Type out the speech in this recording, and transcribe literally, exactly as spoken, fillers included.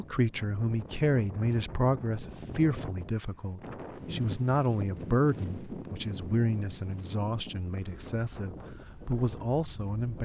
creature whom he carried made his progress fearfully difficult. She was not only a burden, which his weariness and exhaustion made excessive, but was also an embarrassment.